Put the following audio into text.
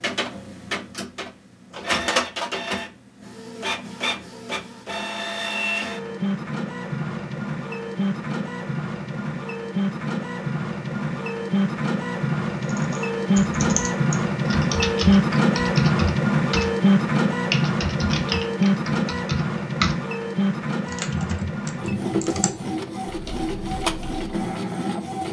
(no speech)